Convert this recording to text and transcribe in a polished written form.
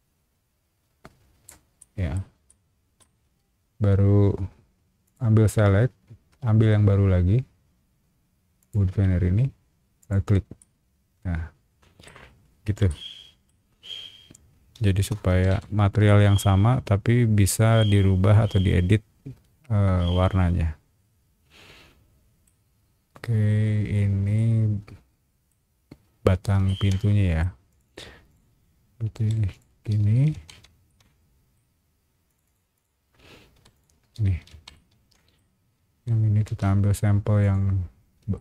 Ya. Baru ambil select, ambil yang baru lagi. Wood veneer ini, klik. Nah, gitu. Jadi supaya material yang sama tapi bisa dirubah atau diedit warnanya. Oke, ini batang pintunya ya. Seperti gini. Nih. Yang ini kita ambil sampel yang